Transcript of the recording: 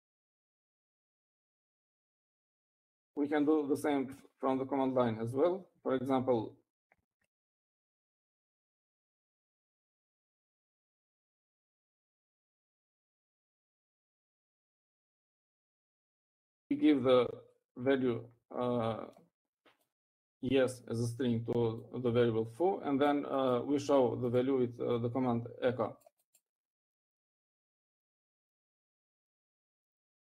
We can do the same from the command line as well. For example, we give the value yes as a string to the variable foo, and then we show the value with the command echo.